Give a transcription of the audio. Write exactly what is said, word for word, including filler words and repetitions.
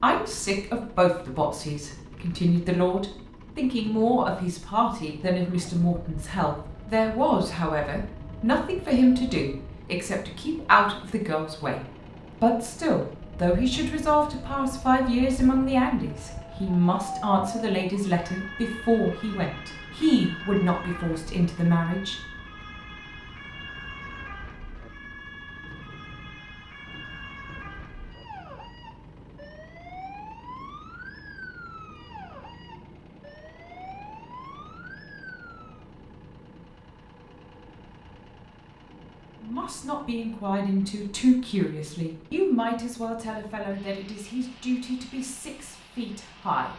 I'm sick of both the Botseys, continued the Lord, thinking more of his party than of Mister Morton's health. There was, however, nothing for him to do except to keep out of the girl's way. But still, though he should resolve to pass five years among the Andes, he must answer the lady's letter before he went. He would not be forced into the marriage. Must not be inquired into too curiously. You might as well tell a fellow that it is his duty to be six feet high.